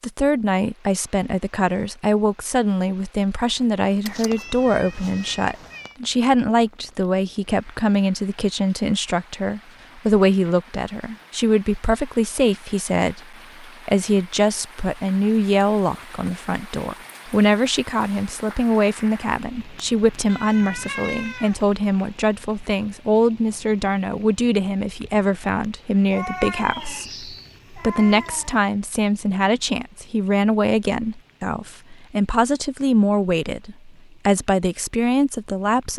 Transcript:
The third night I spent at the Cutters, I awoke suddenly with the impression that I had heard a door open and shut. She hadn't liked the way he kept coming into the kitchen to instruct her, or the way he looked at her. She would be perfectly safe, he said, as he had just put a new Yale lock on the front door. Whenever she caught him slipping away from the cabin, she whipped him unmercifully and told him what dreadful things old Mr. d'Arnaud would do to him if he ever found him near the big house. But the next time Samson had a chance, he ran away again, and positively more waited, as by the experience of the lapse